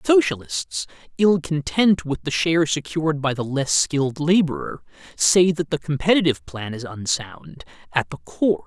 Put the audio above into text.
Socialists, ill-content with the share secured by the less skilled laborer, say that the competitive plan is unsound at the core.